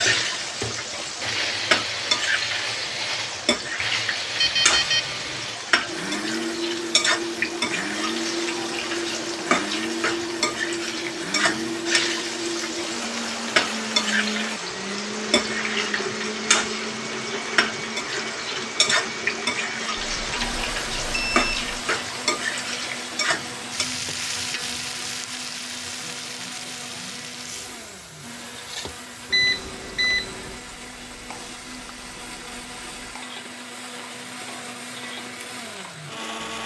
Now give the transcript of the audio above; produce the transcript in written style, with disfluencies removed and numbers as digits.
(no speech)